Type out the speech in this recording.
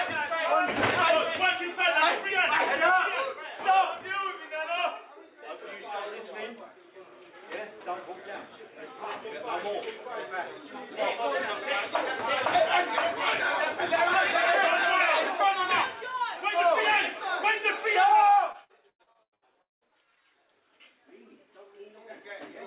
(no speech)